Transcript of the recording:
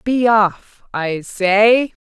Be off, I say.